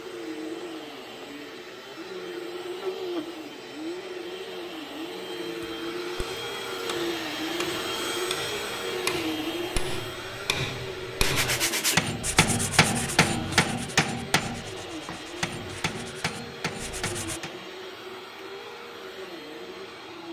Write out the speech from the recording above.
(no speech)